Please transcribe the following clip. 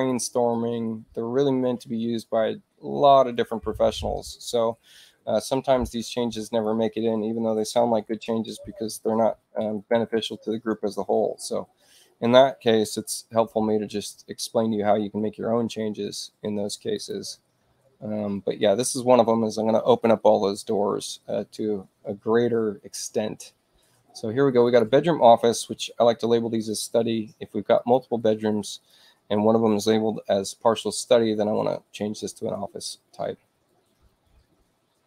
brainstorming. They're really meant to be used by a lot of different professionals. So sometimes these changes never make it in, even though they sound like good changes, because they're not beneficial to the group as a whole. So in that case, it's helpful me to just explain to you how you can make your own changes in those cases. But yeah, this is one of them, is I'm going to open up all those doors to a greater extent. So here we go. We got a bedroom office, which I like to label these as study. If we've got multiple bedrooms and one of them is labeled as partial study, then I want to change this to an office type.